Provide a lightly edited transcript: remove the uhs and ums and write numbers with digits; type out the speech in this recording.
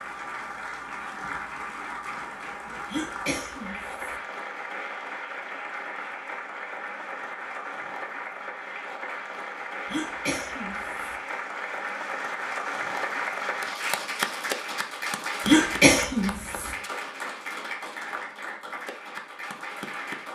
(no speech)